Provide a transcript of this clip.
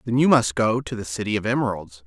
Then you must go to the City of Emeralds.